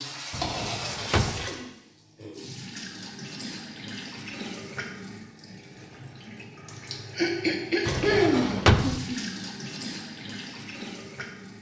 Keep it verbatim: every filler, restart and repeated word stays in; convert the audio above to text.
(no speech)